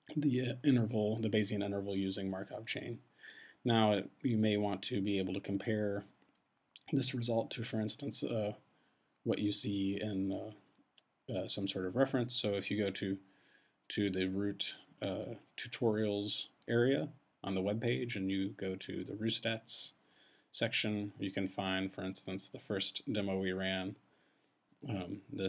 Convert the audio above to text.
the interval, the Bayesian interval using Markov chain. Now you may want to be able to compare this result to, for instance, what you see in some sort of reference. So if you go to the root tutorials area on the web page and you go to the RuStats section, you can find, for instance, the first demo we ran,